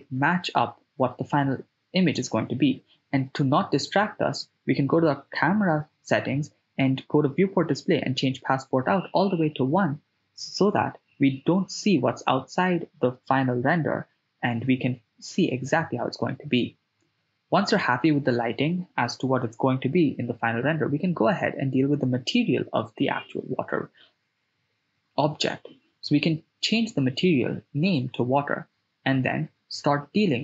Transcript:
match up what the final image is going to be. And to not distract us, we can go to our camera settings and go to viewport display and change passport out all the way to 1 so that we don't see what's outside the final render and we can see exactly how it's going to be. Once you're happy with the lighting as to what it's going to be in the final render, we can go ahead and deal with the material of the actual water object. So we can change the material name to water and then start dealing